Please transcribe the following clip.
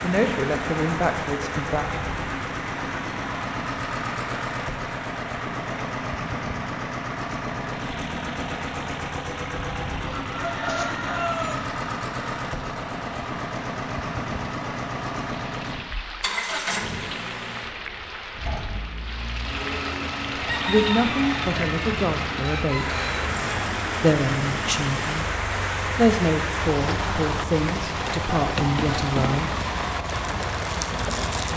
The notary left the room backwards and back. With nothing but a little dog for a bait. There are no children. There's no poor things to part them yet awhile.